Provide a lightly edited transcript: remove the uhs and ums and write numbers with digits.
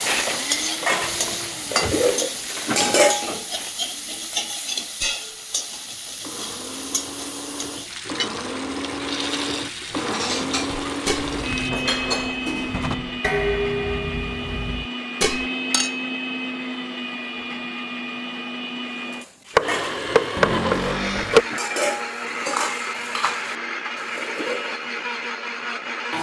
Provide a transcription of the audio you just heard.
(no speech)